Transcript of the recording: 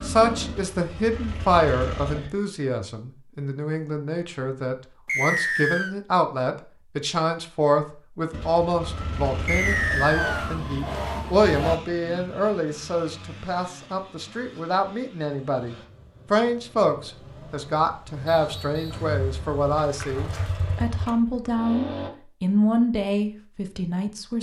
Such is the hidden fire of enthusiasm in the New England nature that, once given an outlet, it shines forth with almost volcanic light and heat. William won't be in early so's to pass up the street without meeting anybody. Strange folks has got to have strange ways, for what I see. At Humbledown, in one day, 50 knights were